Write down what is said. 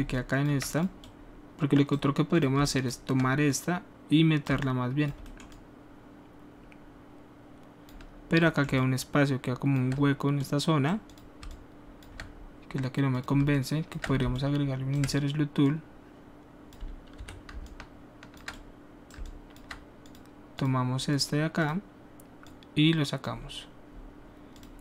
que acá en esta, porque lo otro que podríamos hacer es tomar esta y meterla más bien. Pero acá queda un espacio, queda como un hueco en esta zona, que es la que no me convence, que podríamos agregarle un Insert Slot Tool. Tomamos este de acá y lo sacamos.